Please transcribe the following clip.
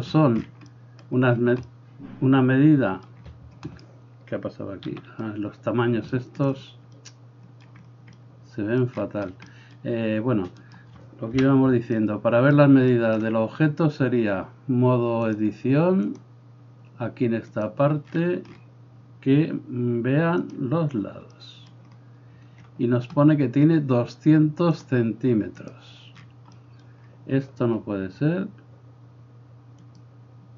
son una medida. ¿Qué ha pasado aquí? Los tamaños estos se ven fatal. Bueno, lo que íbamos diciendo, para ver las medidas del objeto sería modo edición, aquí en esta parte, que vean los lados. Y nos pone que tiene 200 centímetros. Esto no puede ser.